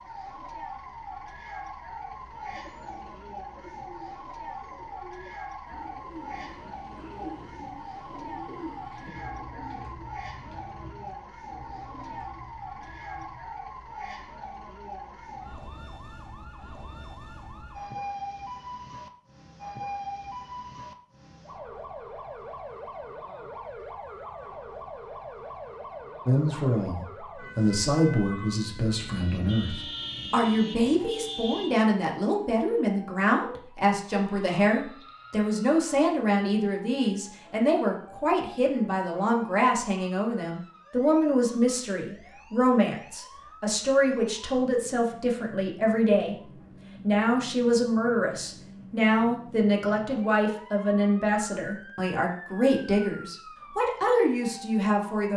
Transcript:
Limbs for all, and the sideboard was his best friend on Earth. "Are your babies born down in that little bedroom in the ground?" asked Jumper the Hare. There was no sand around either of these, and they were quite hidden by the long grass hanging over them. The woman was mystery, romance, a story which told itself differently every day. Now she was a murderess, now the neglected wife of an ambassador. They are great diggers. "What other use do you have for them?"